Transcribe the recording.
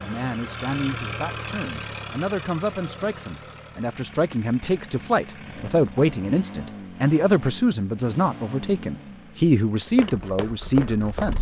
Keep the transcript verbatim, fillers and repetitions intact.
The man is standing with his back turned. Another comes up and strikes him, and after striking him takes to flight, without waiting an instant, and the other pursues him but does not overtake him. He who received the blow received no offence.